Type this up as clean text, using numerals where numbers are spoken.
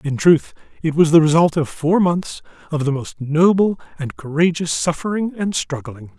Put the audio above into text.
In truth, it was the result of 4 months of the most noble and courageous suffering and struggling.